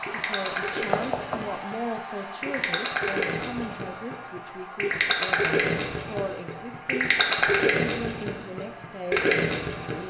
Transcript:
So it chants more fortuitous than common hazards which we could call existence, even into the next stage of